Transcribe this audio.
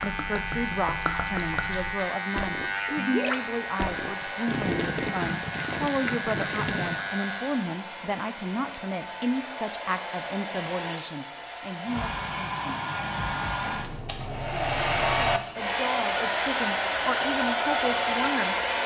Miss Gertrude Ross was turning to a girl of 9 whose merry boy eyes were twinkling with fun. "Follow your brother at once and inform him that I cannot permit any such act of insubordination, and he must cease them." A dog, a chicken, or even a helpless worm